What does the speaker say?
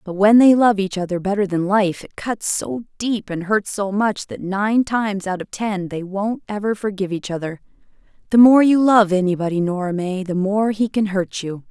But when they love each other better than life, it cuts so deep and hurts so much that 9 times out of 10 they won't ever forgive each other. The more you love anybody, Nora May, the more he can hurt you.